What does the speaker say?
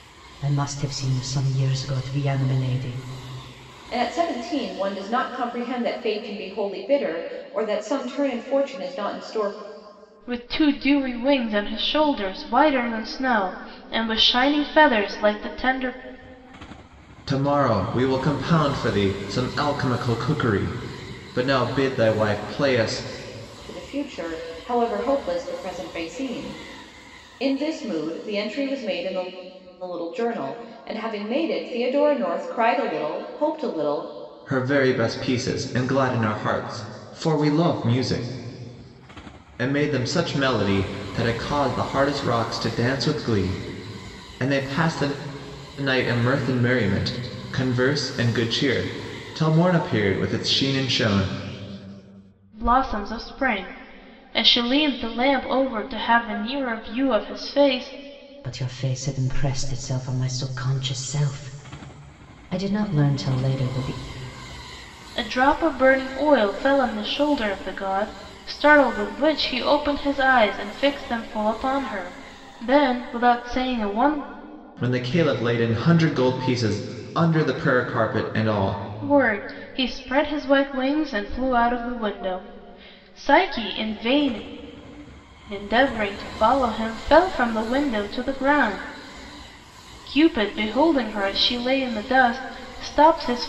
I must have seen you some years ago at Vienna, milady. At 17, one does not comprehend that fate can be wholly bitter, or that some turn in fortune is not in store. With 2 dewy wings on his shoulders, whiter than snow, and with shining feathers like the tender... Tomorrow we will compound for thee some alchemical cookery, but now bid thy wife play us. To the future, however hopeless the present may seem. In this mood, the entry was made in the little journal, and having made it, Theodora North cried a little, hoped a little. Her very best pieces, and gladden our hearts, for we love music. And made them such melody that it caused the hardest rocks to dance with glee. And they passed the night in mirth and merriment, converse and good cheer, till morn appeared with its sheen and shone. Blossoms of spring. As she leaned the lamp over to have a nearer view of his face. But your face had impressed itself on my subconscious self. I did not learn till later that a drop of burning oil fell on the shoulder of the god, startled with which he opened his eyes and fixed them full upon her. Then, without saying a one... When the caliph laid in 100 gold pieces under the prayer carpet and all word, he spread his white wings and flew out of the window. Psyche, in vain endeavoring to follow him, fell from the window to the ground. Cupid, beholding her as she lay in the dust, stopped his